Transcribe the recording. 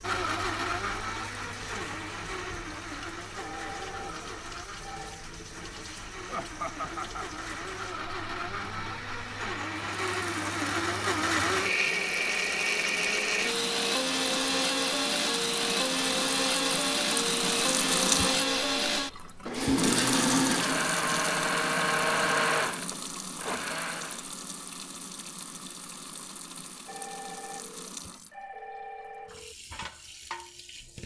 (no speech)